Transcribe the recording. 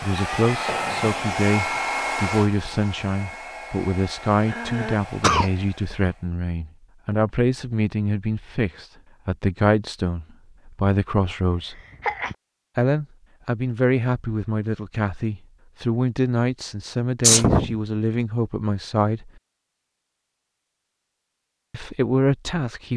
It was a close, sultry day, devoid of sunshine, but with a sky too dappled and hazy to threaten rain. And our place of meeting had been fixed at the guide stone by the crossroads. Ellen, I've been very happy with my little Kathy. Through winter nights and summer days she was a living hope at my side. If it were a task he